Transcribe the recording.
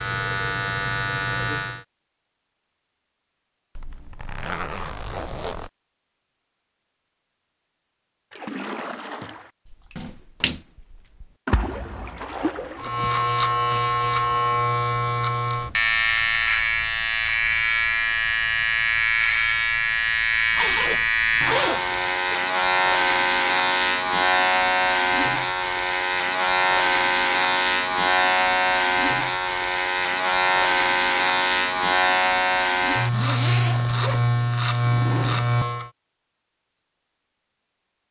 (no speech)